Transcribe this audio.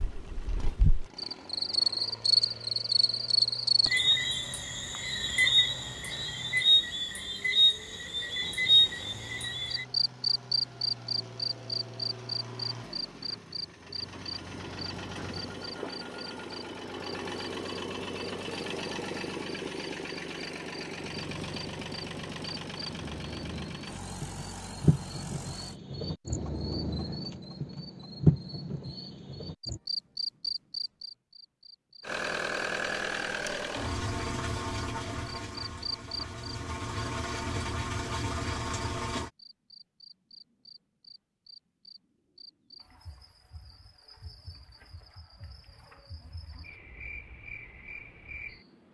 (no speech)